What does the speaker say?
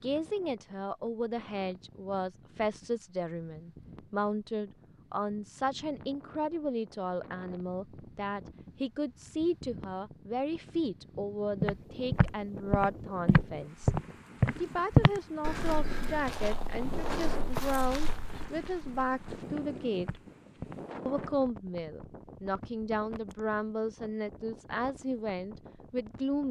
Gazing at her over the hedge was Festus Derriman, mounted on such an incredibly tall animal that he could see to her very feet over the thick and broad thorn fence. He patted his Norfolk jacket and took his ground with his back to the gate of Overcombe Mill, knocking down the brambles and nettles as he went with gloomy